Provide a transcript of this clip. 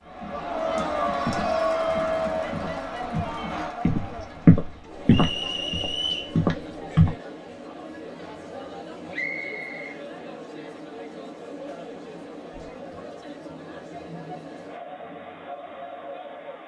(no speech)